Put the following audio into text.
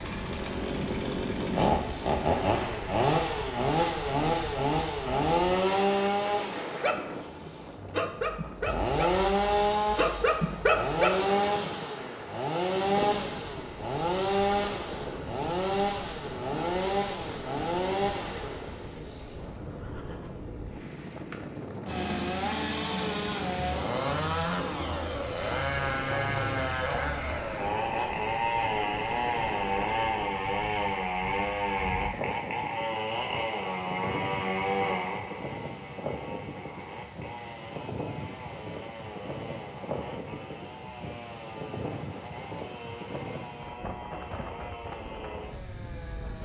(no speech)